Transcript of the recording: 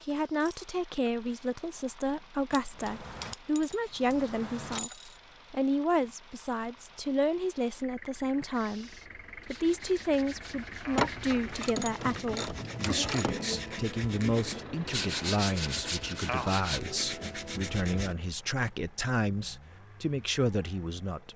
He had now to take care of his little sister Augusta, who was much younger than himself, and he was, besides, to learn his lesson at the same time. But these two things would not do together at all. The streets, taking the most intricate lines which he could devise, returning on his track at times to make sure that he was not